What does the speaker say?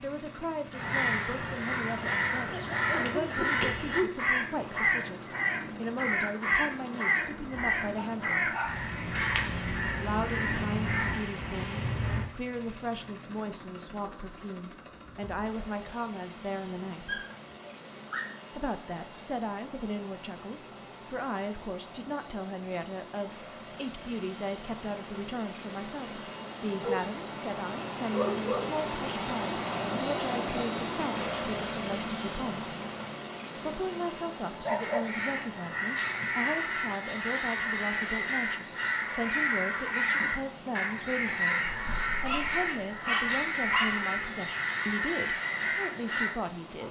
There was a cry of dismay both from Henrietta and Bess, and the Red Hooded Deputy simply wiped the fridges. In a moment I was upon my knees, scooping them up by the handful. Loud in the pines and cedar stand, clear in the freshness, moist in the swamp perfume, and I with my comrades there in the night. About that, said I, with an inward chuckle, for I, of course, did not tell Henrietta of 8 beauties I had kept out of the returns for myself. These, madam, said I, handing over a small plush bag, in which I appeared the savage taken from my sticky paws. For pulling myself up so that no one could recognize me, I hired a cab and drove out to the Rockerbilt mansion, sent in word that Mr. DePolt's van was waiting for me, and in 10 minutes had the young gentleman in my possession. And he did, or at least he thought he did,